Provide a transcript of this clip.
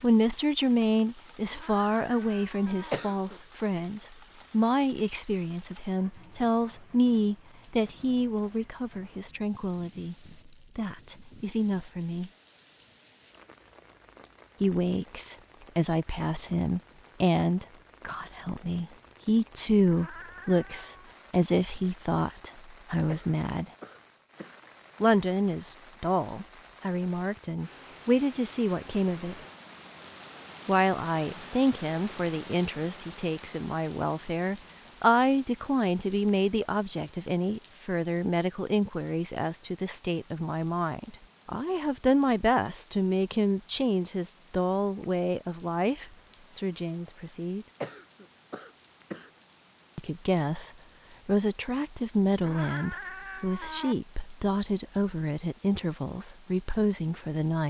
When Mr. Germain is far away from his false friends, my experience of him tells me that he will recover his tranquility. That is enough for me. He wakes as I pass him, and, God help me, he too looks as if he thought I was mad. London is dull, I remarked, and waited to see what came of it. While I thank him for the interest he takes in my welfare, I decline to be made the object of any further medical inquiries as to the state of my mind. I have done my best to make him change his dull way of life, Sir James proceeds. You could guess there was a tract of meadowland with sheep dotted over it at intervals, reposing for the night.